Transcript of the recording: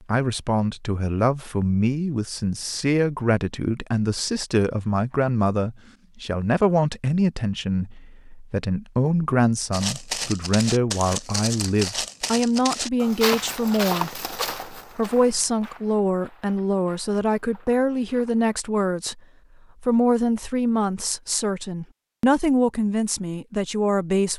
I respond to her love for me with sincere gratitude, and the sister of my grandmother shall never want any attention that an own grandson could render while I live. I am not to be engaged for more. Her voice sunk lower and lower, so that I could barely hear the next words. For more than 3 months, certain. Nothing will convince me that you are a base